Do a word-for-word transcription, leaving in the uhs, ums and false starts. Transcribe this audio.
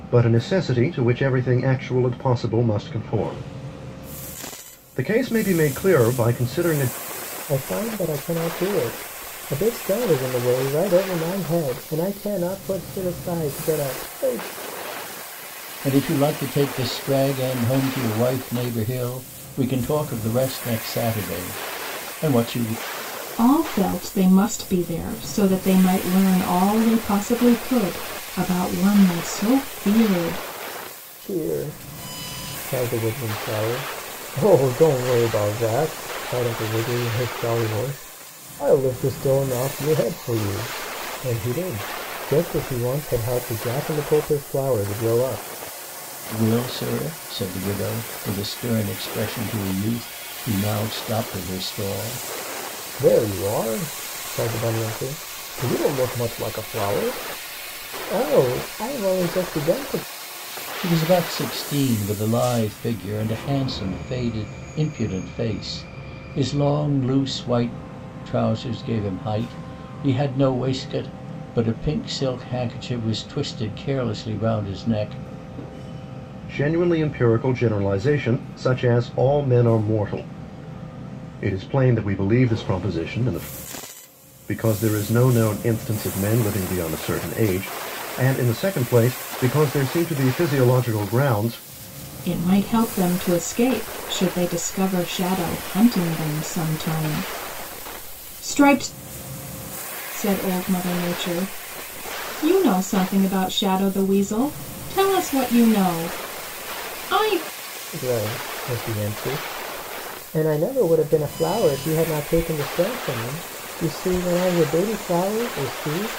but a necessity to which everything actual and possible must conform. The case may be made clearer by considering a... I find that I cannot do it. A big stone is in the way right over my head, and I cannot push it aside to get up. Hey. And if you'd like to take this scrag end home to your wife, neighbor Hill, we can talk of the rest next Saturday. And what you... All felt they must be there, so that they might learn all they possibly could about one they so feared. Here, cried the woodland flower. Oh, don't worry about that, cried Uncle Wiggily in his jolly voice. I'll lift the stone off your head for you. And he did, just as he once had helped the jack-in-the-pulpit flower to grow up. Will, sir, said the widow, with a stern expression to her youth, who now stopped at her stall. There you are, cried the bunny uncle. You don't look much like a flower. Oh, I have only just begun to... She was about sixteen, with a lithe figure and a handsome, faded, impudent face. His long, loose, white trousers gave him height. He had no waistcoat, but a pink silk handkerchief was twisted carelessly round his neck. Genuinely empirical generalization, such as all men are mortal. It is plain that we believe this proposition in the because there is no known instance of men living beyond a certain age, and in the second place, because there seem to be physiological grounds. It might help them to escape, should they discover Shadow hunting them sometime. Striped, said Old Mother Nature. You know something about Shadow the Weasel. Tell us what you know. I... Right, was the answer. And I never would have been a flower if you had not taken the stone from me. You see, when I was a baby flower, or seed,